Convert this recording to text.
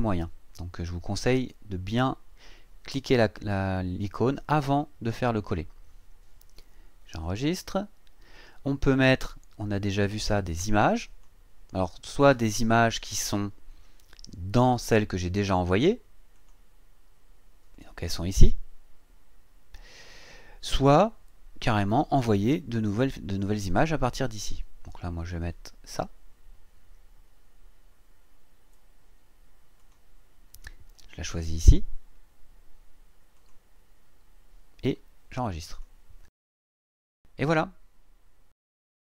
moyen. Donc je vous conseille de bien cliquer l'icône avant de faire le coller. J'enregistre. On peut mettre, on a déjà vu ça, des images. Alors soit des images qui sont dans celles que j'ai déjà envoyées. Donc elles sont ici. Soit carrément envoyer de nouvelles images à partir d'ici. Donc là moi je vais mettre ça. Je la choisis ici. Et j'enregistre. Et voilà.